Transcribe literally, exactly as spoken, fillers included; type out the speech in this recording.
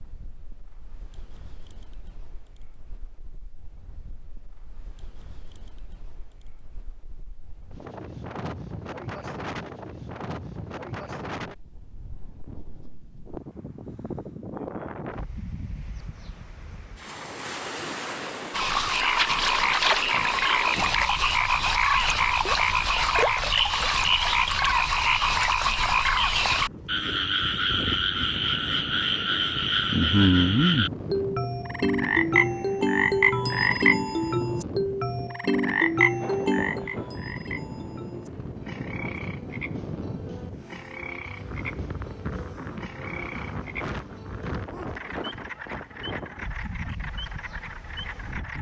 Mhm.